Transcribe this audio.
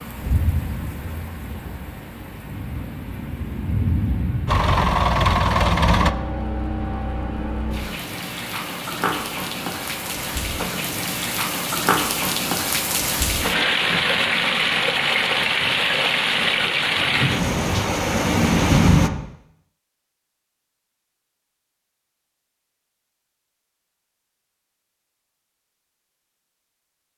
(no speech)